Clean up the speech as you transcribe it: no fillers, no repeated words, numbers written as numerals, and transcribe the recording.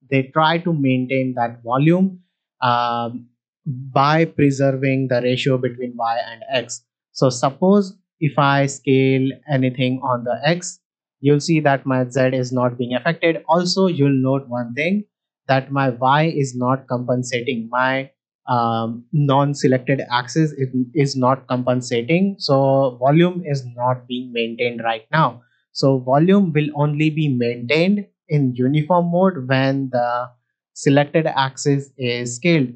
they try to maintain that volume by preserving the ratio between y and x. So suppose if I scale anything on the x, you'll see that my z is not being affected. Also, you'll note one thing, that my y is not compensating. My non-selected axis is not compensating, so volume is not being maintained right now. So volume will only be maintained in uniform mode when the selected axis is scaled.